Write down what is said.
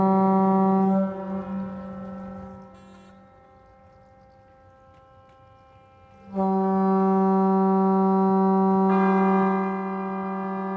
(no speech)